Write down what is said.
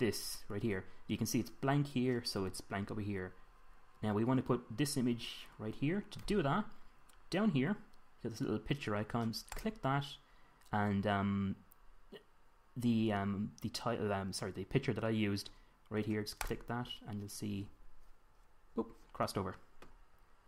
this right here. You can see it's blank here, so it's blank over here. Now we want to put this image right here. To do that, down here, you got this little picture icon. Just click that, and the title, the picture that I used right here. Just click that, and you'll see, crossed over.